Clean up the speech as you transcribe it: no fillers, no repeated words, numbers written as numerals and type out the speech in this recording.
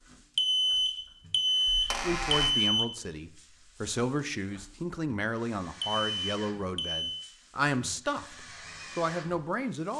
Towards the Emerald City, her silver shoes tinkling merrily on the hard yellow roadbed. I am stuffed, so I have no brains at all.